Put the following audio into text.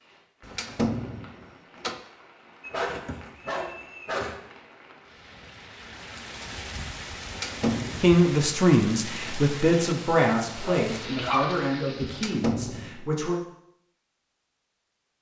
The strings with bits of brass placed in the farther end of the keys, which were